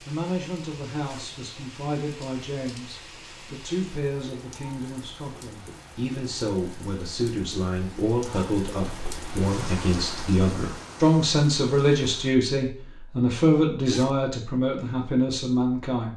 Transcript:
The management of the house was confided by James, the two peers of the Kingdom of Scotland. Even so were the suitors lying all huddled up, one against the other. A strong sense of religious duty and a fervent desire to promote the happiness of mankind.